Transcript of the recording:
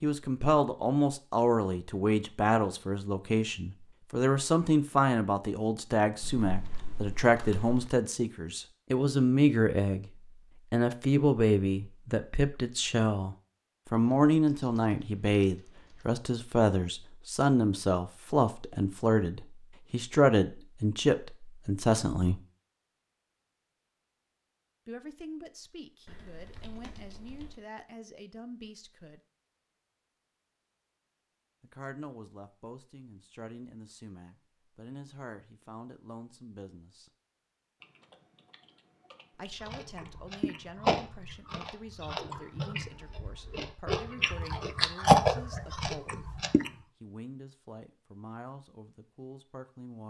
He was compelled almost hourly to wage battles for his location, for there was something fine about the old stag sumac that attracted homestead seekers. It was a meager egg, and a feeble baby that pipped its shell. From morning until night he bathed, dressed his feathers, sunned himself, fluffed and flirted. He strutted and chipped incessantly. Do everything but speak he could, and went as near to that as a dumb beast could. The cardinal was left boasting and strutting in the sumac, but in his heart he found it lonesome business. I shall attempt only a general impression of the result of their evening's intercourse, partly recording the utterances of Poland. He winged his flight for miles over the cool, sparkling water.